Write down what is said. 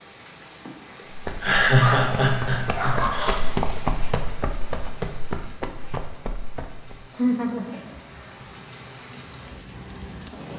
(no speech)